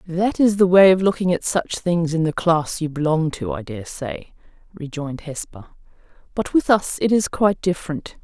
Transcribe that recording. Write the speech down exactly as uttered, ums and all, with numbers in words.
"That is the way of looking at such things in the class you belong to, I dare say," rejoined Hesper. "But with us it is quite different.